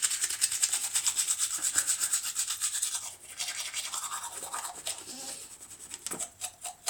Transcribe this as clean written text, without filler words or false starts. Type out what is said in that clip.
(no speech)